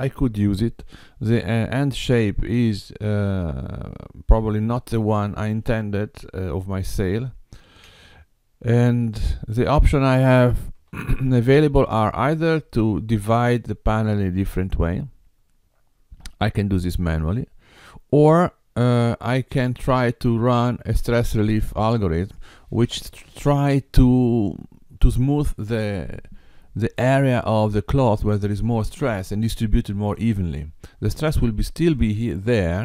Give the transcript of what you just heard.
I could use it. The end shape is probably not the one I intended of my sail, and the option I have available are either to divide the panel in a different way. I can do this manually, or I can try to run a stress relief algorithm which try to smooth the area of the cloth where there is more stress and distribute it more evenly. The stress will still be there,